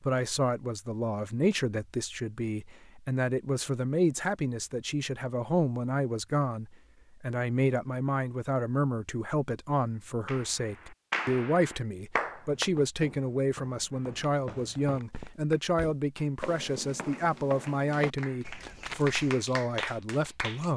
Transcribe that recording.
but I saw it was the law of nature that this should be, and that it was for the maid's happiness that she should have a home when I was gone, and I made up my mind without a murmur to help it on for her sake. Your wife to me, but she was taken away from us when the child was young, and the child became precious as the apple of my eye to me, for she was all I had left to love.